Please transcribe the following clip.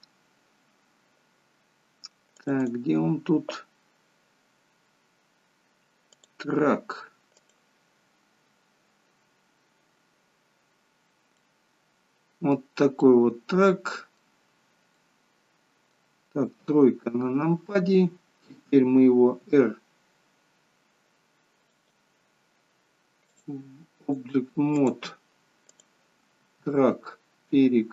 Так, где он тут? Трак. Вот такой вот трак. Так, тройка на нампаде. Теперь мы его R. Object Mode. Трак. Перек.